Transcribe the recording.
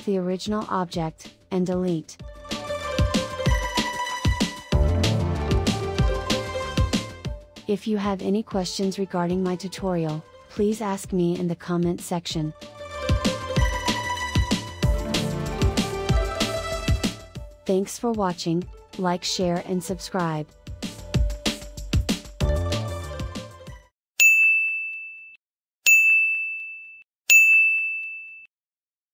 the original object, and delete. If you have any questions regarding my tutorial, please ask me in the comment section. Thanks for watching. Like, share and subscribe.